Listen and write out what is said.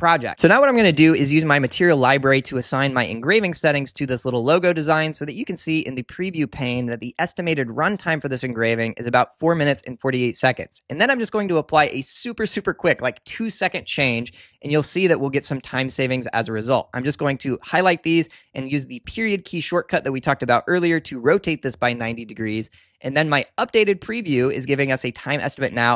project. So now what I'm going to do is use my material library to assign my engraving settings to this little logo design so that you can see in the preview pane that the estimated runtime for this engraving is about 4 minutes and 48 seconds. And then I'm just going to apply a super quick, like 2-second change, and you'll see that we'll get some time savings as a result. I'm just going to highlight these and use the period key shortcut that we talked about earlier to rotate this by 90 degrees. And then my updated preview is giving us a time estimate now